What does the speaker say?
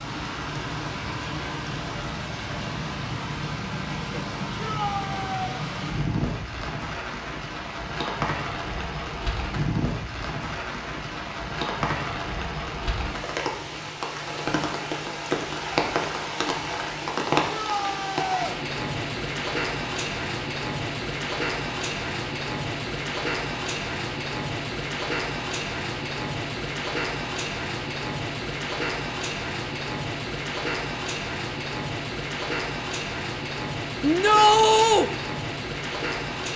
No!